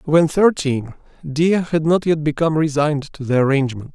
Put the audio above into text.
When 13, Dia had not yet become resigned to the arrangement.